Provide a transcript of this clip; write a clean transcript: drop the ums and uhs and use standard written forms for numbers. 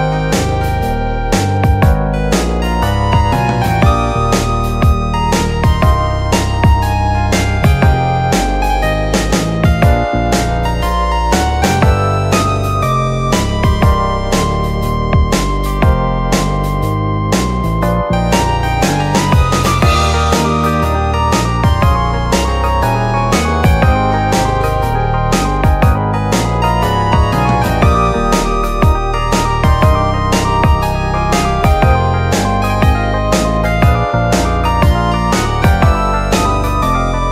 (no speech)